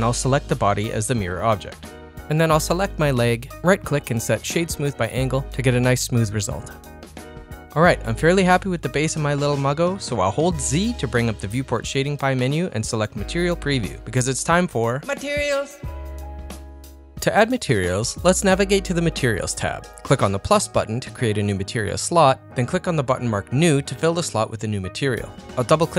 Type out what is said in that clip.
I'll select the body as the mirror object. And then I'll select my leg, right-click and set Shade Smooth by Angle to get a nice smooth result. Alright, I'm fairly happy with the base of my little muggo, so I'll hold Z to bring up the Viewport Shading Pie menu and select Material Preview, because it's time for Materials! To add materials, let's navigate to the Materials tab. Click on the plus button to create a new material slot, then click on the button marked New to fill the slot with a new material. I'll double-click